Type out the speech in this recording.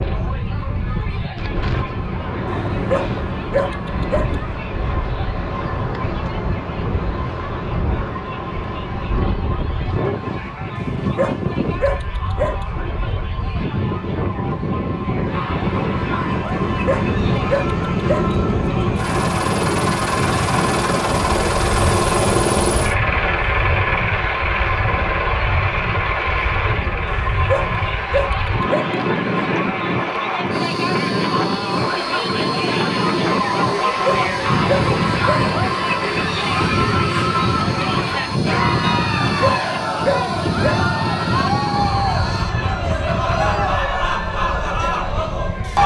(no speech)